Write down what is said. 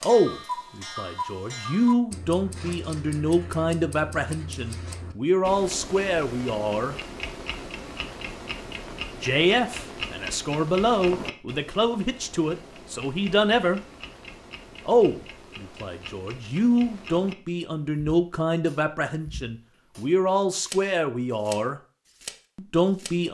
"Oh," replied George, "you don't be under no kind of apprehension. We're all square, we are. JF, and a score below, with a clove hitched to it, so he done ever." "Oh," replied George, "you don't be under no kind of apprehension. We're all square, we are. Don't be